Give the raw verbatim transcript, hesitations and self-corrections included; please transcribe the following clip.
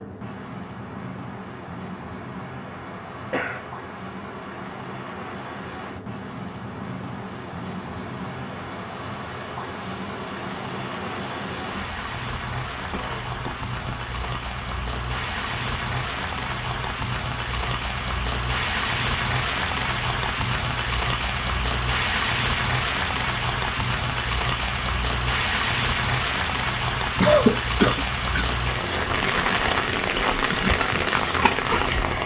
(no speech)